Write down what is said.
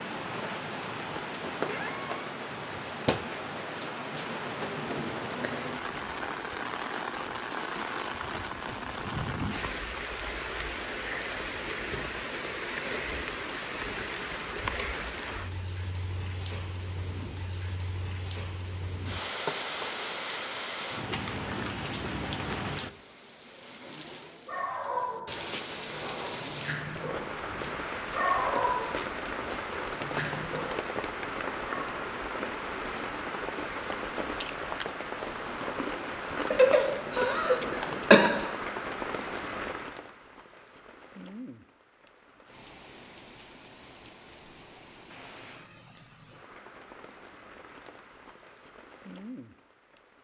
(no speech)